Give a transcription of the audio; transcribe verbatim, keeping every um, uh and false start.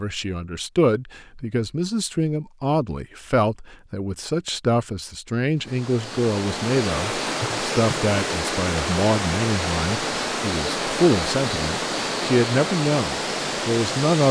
she understood, because Missus Stringham oddly felt that with such stuff as the strange English girl was made of, stuff that, in spite of Maud Mainwaring, was full of sentiment, she had never known. There was none other